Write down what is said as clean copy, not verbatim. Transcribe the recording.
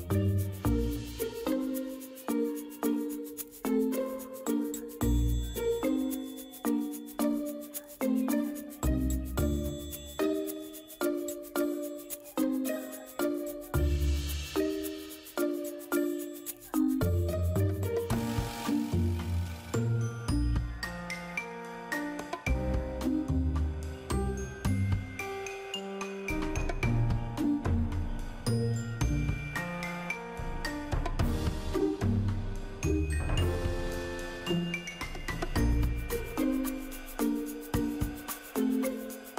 (no speech)